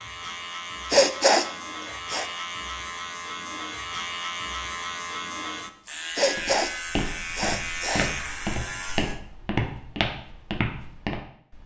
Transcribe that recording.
(no speech)